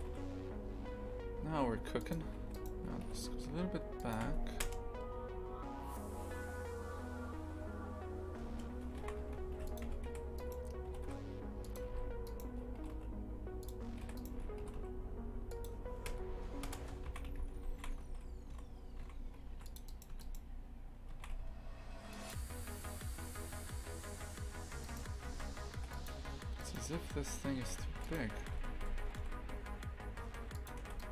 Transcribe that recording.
Now we're cooking. Now this goes a little bit back. It's as if this thing is too big.